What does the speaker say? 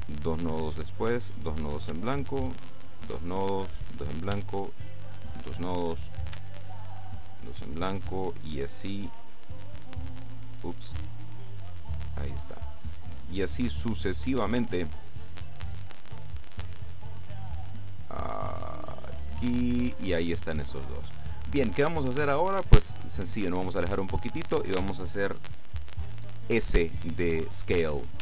2 nodos después, 2 nodos en blanco, 2 nodos, 2 en blanco, 2 nodos, 2 en blanco, y así. Ups, ahí está. Y así sucesivamente. Aquí, y ahí están esos dos. Bien, ¿qué vamos a hacer ahora? Pues sencillo, nos vamos a alejar un poquitito y vamos a hacer S de scale.